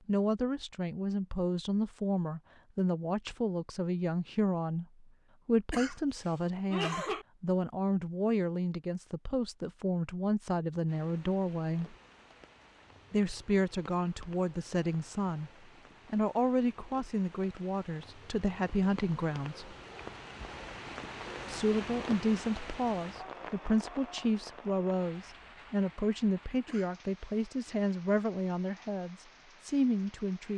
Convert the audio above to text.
No other restraint was imposed on the former than the watchful looks of a young Huron, who had placed himself at hand, though an armed warrior leaned against the post that formed one side of the narrow doorway. Their spirits are gone toward the setting sun, and are already crossing the great waters to the happy hunting grounds. Suitable and decent pause, the principal chiefs arose, and approaching the patriarch they placed his hands reverently on their heads, seeming to entreat